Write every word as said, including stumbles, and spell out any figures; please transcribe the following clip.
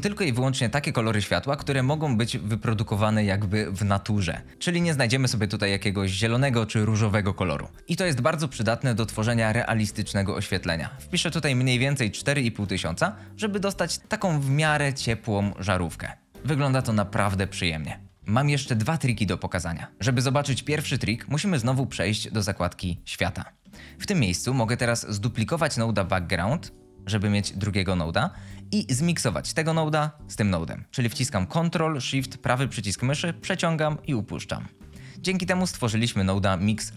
tylko i wyłącznie takie kolory światła, które mogą być wyprodukowane jakby w naturze. Czyli nie znajdziemy sobie tutaj jakiegoś zielonego czy różowego koloru. I to jest bardzo przydatne do tworzenia realistycznego oświetlenia. Wpiszę tutaj mniej więcej cztery i pół tysiąca, żeby dostać taką w miarę ciepłą żarówkę. Wygląda to naprawdę przyjemnie. Mam jeszcze dwa triki do pokazania. Żeby zobaczyć pierwszy trik, musimy znowu przejść do zakładki świata. W tym miejscu mogę teraz zduplikować noda background, żeby mieć drugiego noda i zmiksować tego noda z tym nodem. Czyli wciskam Ctrl, Shift, prawy przycisk myszy, przeciągam i upuszczam. Dzięki temu stworzyliśmy noda Mix